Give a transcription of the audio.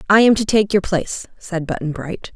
"I am to take your place," said Button-Bright.